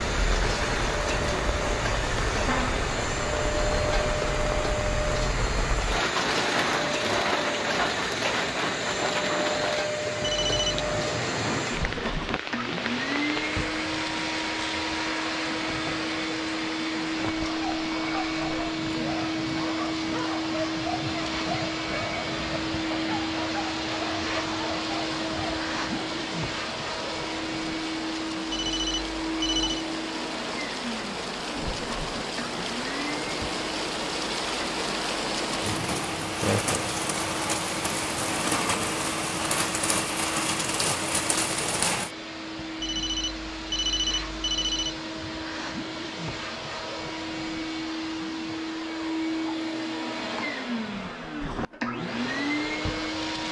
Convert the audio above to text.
(no speech)